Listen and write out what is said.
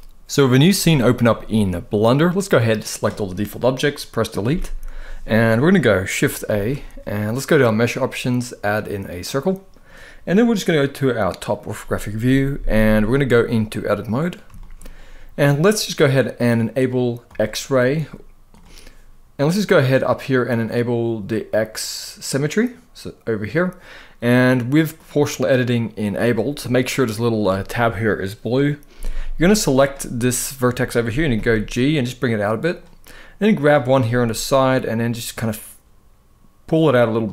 So with a new scene open up in Blender, let's go ahead, select all the default objects, press delete, and we're going to go Shift A, and let's go to our mesh options, add in a circle, and then we're just going to go to our top orthographic view, and we're going to go into edit mode, and let's just go ahead and enable X-ray, and let's just go ahead up here and enable the X symmetry, so over here. And with proportional editing enabled, to make sure this little tab here is blue, you're going to select this vertex over here and you go G and just bring it out a bit. Then grab one here on the side and then just kind of pull it out a little